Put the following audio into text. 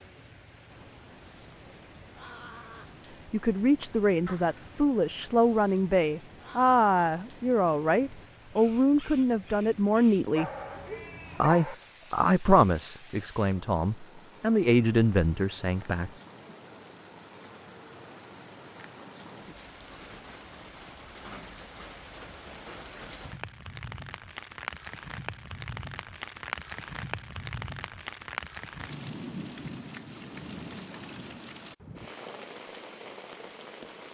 You could reach the reins of that foolish, slow-running bay. Ah, you're all right. O'Roon couldn't have done it more neatly. I promise, exclaimed Tom, and the aged inventor sank back.